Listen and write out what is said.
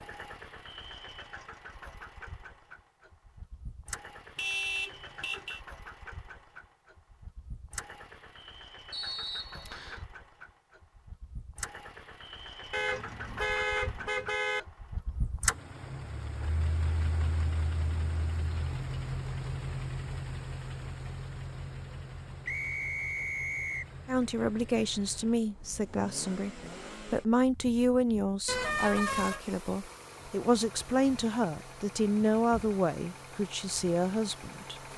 Count your obligations to me, said Glastonbury, but mine to you and yours are incalculable. It was explained to her that in no other way could she see her husband.